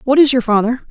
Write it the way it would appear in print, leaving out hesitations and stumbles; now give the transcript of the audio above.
What is your father?